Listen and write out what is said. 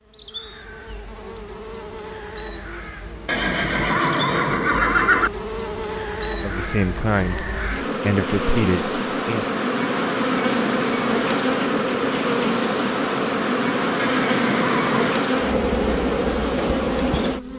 of the same kind, and if repeated,